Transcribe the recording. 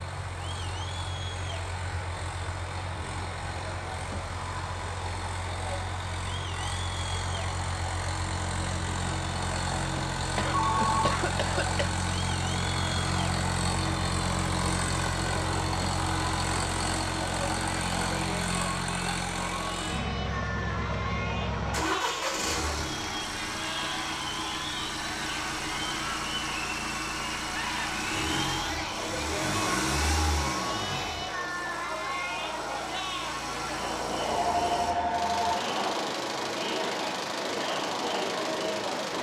(no speech)